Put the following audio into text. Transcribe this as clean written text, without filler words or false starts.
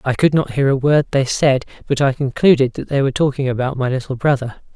I could not hear a word they said, but I concluded that they were talking about my little brother.